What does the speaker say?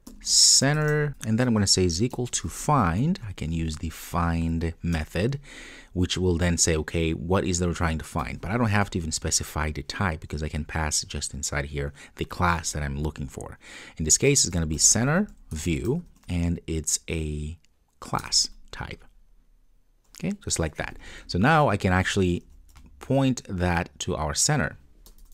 center, and then I'm going to say is equal to find. I can use the find method, which will then say, okay, what is that we're trying to find? But I don't have to even specify the type because I can pass just inside here the class that I'm looking for. In this case, it's going to be center view, and it's a class type. Okay, just like that. So now I can actually point that to our center.